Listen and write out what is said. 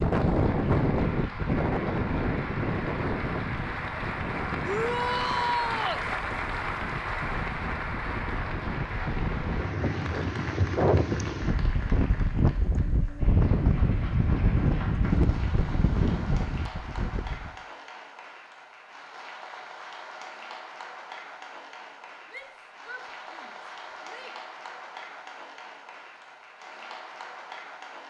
(no speech)